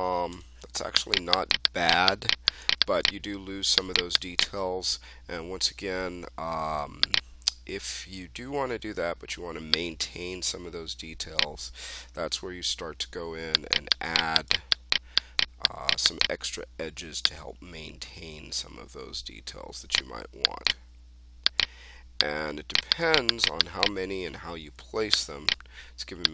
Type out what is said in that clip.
That's actually not bad, but you do lose some of those details. And once again, if you do want to do that, but you want to maintain some of those details, that's where you start to go in and add some extra edges to help maintain some of those details that you might want. And it depends on how many and how you place them. It's giving